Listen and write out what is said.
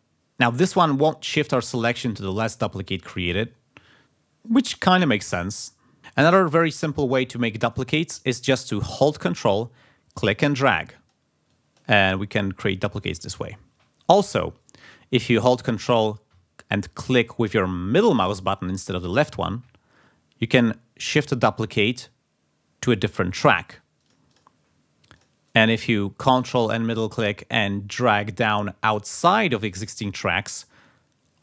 Now this one won't shift our selection to the last duplicate created, which kind of makes sense. Another very simple way to make duplicates is just to hold Ctrl, click and drag. And we can create duplicates this way. Also, if you hold Ctrl and click with your middle mouse button instead of the left one, you can shift a duplicate to a different track. And if you Ctrl and middle click and drag down outside of existing tracks,